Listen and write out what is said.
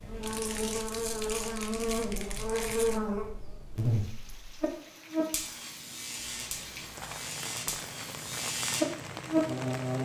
(no speech)